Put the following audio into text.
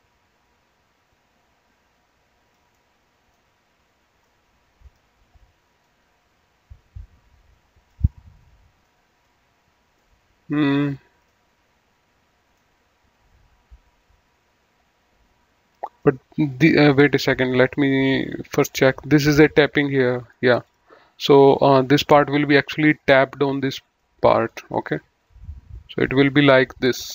But wait a second, let me first check. This is a tapping here. Yeah, so this part will be actually tapped on this part. Okay, so it will be like this.